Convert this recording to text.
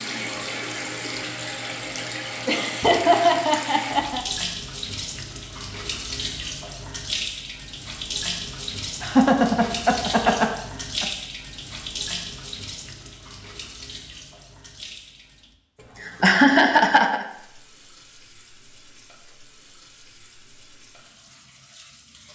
(no speech)